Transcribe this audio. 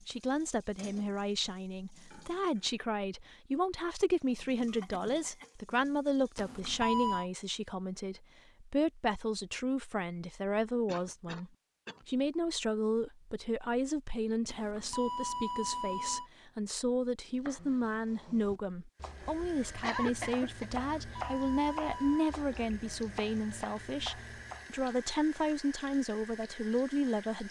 She glanced up at him, her eyes shining. "Dad," she cried, "you won't have to give me $300. The grandmother looked up with shining eyes as she commented, "Bert Bethel's a true friend if there ever was one." She made no struggle, but her eyes of pain and terror sought the speaker's face, and saw that he was the man, Nogum. "Only this cabin is saved for Dad. I will never, never again be so vain and selfish." I'd rather 10,000 times over that her lordly lover had